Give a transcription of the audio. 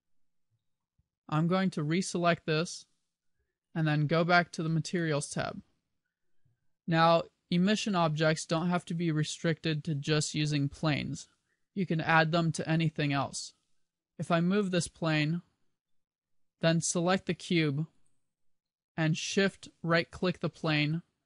I'm going to reselect this and then go back to the Materials tab. Now, emission objects don't have to be restricted to just using planes. You can add them to anything else. If I move this plane, then select the cube and shift right-click the plane